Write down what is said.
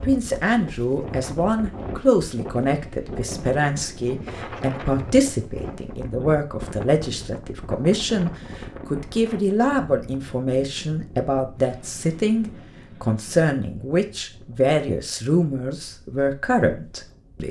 Prince Andrew, as one closely connected with Speransky and participating in the work of the Legislative Commission, could give reliable information about that sitting, concerning which various rumors were current.